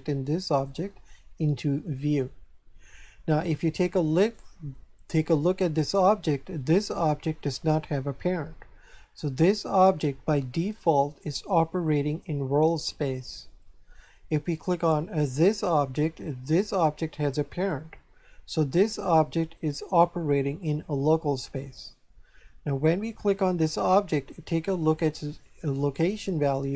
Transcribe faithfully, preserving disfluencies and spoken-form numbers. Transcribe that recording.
in this object into view. Now if you take a look take a look at this object, this object does not have a parent. So this object by default is operating in world space. If we click on uh, this object, this object has a parent. So this object is operating in a local space. Now when we click on this object, take a look at its location value.